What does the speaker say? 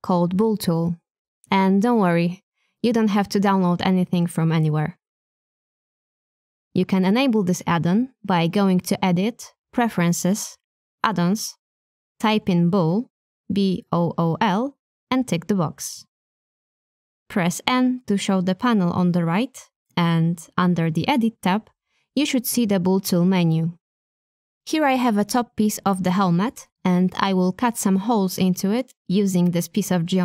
called Bultool. And don't worry, you don't have to download anything from anywhere. You can enable this add-on by going to Edit, Preferences, Add-ons, type in Bool, B-O-O-L, and tick the box. Press N to show the panel on the right, and under the Edit tab, you should see the Bultool menu. Here I have a top piece of the helmet, and I will cut some holes into it using this piece of geometry.